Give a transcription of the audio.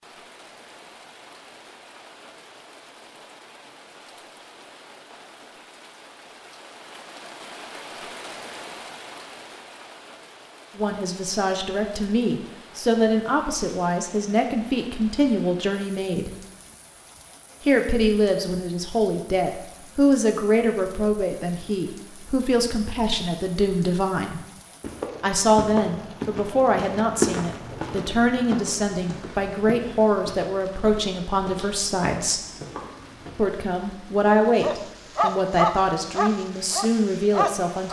One has visage direct to me, so that in opposite wise his neck and feet continual journey made. Here pity lives when it is wholly dead. Who is a greater reprobate than he, who feels compassion at the doom divine? I saw then, for before I had not seen it, the turning and descending by great horrors that were approaching upon diverse sides. Lord come, what I await, and what thy thought is dreaming must soon reveal itself unto